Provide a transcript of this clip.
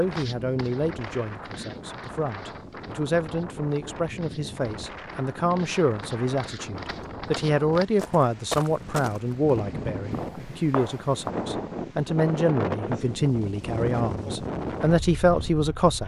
Though he had only lately joined the Cossacks at the front, it was evident from the expression of his face and the calm assurance of his attitude that he had already acquired the somewhat proud and warlike bearing peculiar to Cossacks, and to men generally who continually carry arms, and that he felt he was a Cossack